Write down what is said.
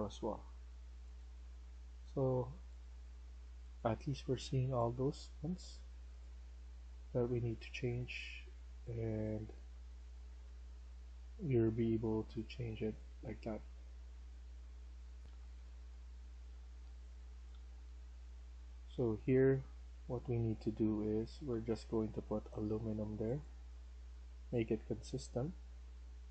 as well. So at least we're seeing all those ones that we need to change, and you'll be able to change it like that. So here what we need to do is we're just going to put aluminum there, make it consistent,